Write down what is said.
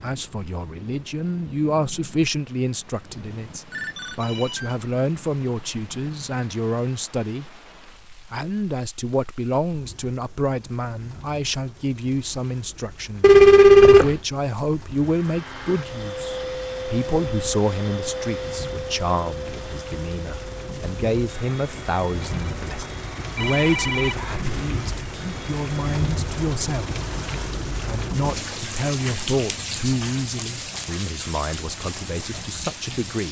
As for your religion, you are sufficiently instructed in it, by what you have learned from your tutors and your own study. And as to what belongs to an upright man, I shall give you some instruction, of which I hope you will make good use." People who saw him in the streets were charmed with his demeanour, and gave him 1,000 blessings. "The way to live happily is to keep your mind to yourself, and not to tell your thoughts too easily." Soon his mind was cultivated to such a degree